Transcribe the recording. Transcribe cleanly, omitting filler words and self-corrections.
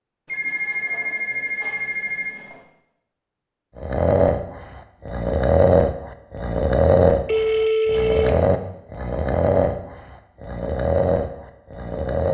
(no speech)